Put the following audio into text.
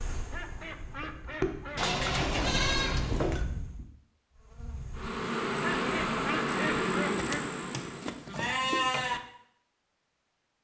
(no speech)